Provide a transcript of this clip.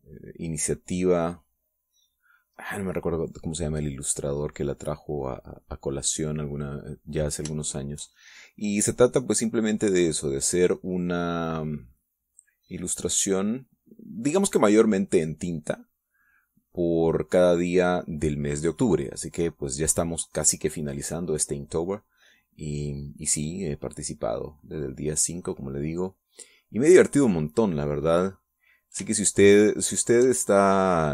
iniciativa. No me recuerdo cómo se llama el ilustrador que la trajo a colación ya hace algunos años. Y se trata pues simplemente de eso, de hacer una ilustración, digamos que mayormente en tinta, por cada día del mes de octubre. Así que pues ya estamos casi que finalizando este Inktober. Y sí, he participado desde el día 5, como le digo. Y me he divertido un montón, la verdad. Así que si usted está